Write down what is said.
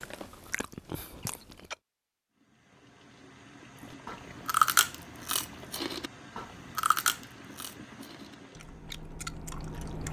(no speech)